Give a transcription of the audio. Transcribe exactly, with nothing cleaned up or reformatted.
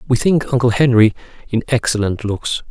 We think Uncle Henry in excellent looks.